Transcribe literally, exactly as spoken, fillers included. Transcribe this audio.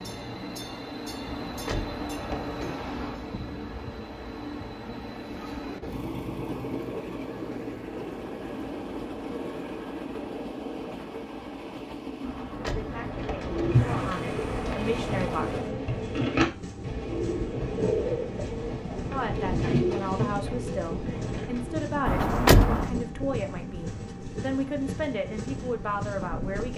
Missionary box. Oh, at that night, when all the house was still, and stood about it, wondering what kind of toy it might be. But then we couldn't spend it, and people would bother about where we got